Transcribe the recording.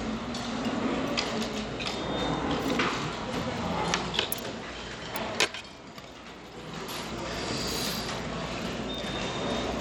(no speech)